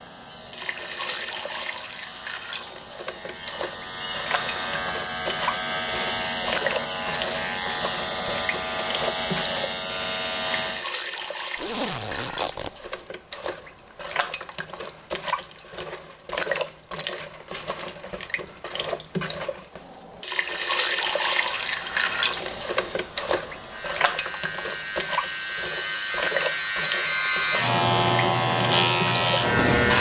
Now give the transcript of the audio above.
(no speech)